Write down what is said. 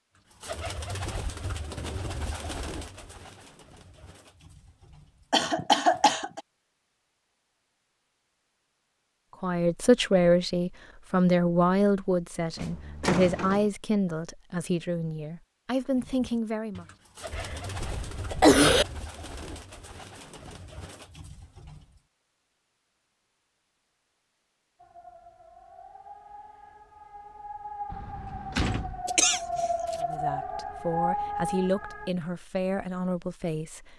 Acquired such rarity from their wild wood setting that his eyes kindled as he drew near. I've been thinking very much. His act, for as he looked in her fair and honourable face,